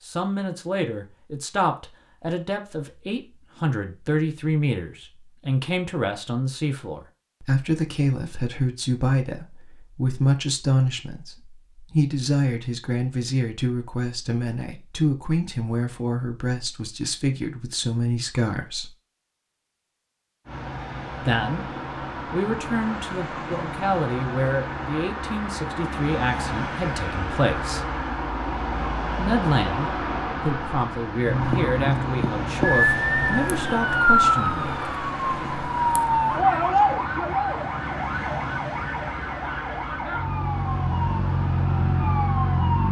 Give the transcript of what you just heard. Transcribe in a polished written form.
Some minutes later, it stopped at a depth of 833 meters and came to rest on the seafloor. After the Caliph had heard Zubaydah with much astonishment, he desired his Grand Vizier to request Amenei to acquaint him wherefore her breast was disfigured with so many scars. Then, we return to the locality where the 1863 accident had taken place. Ned Land, who promptly reappeared after we held shore, never stopped questioning me.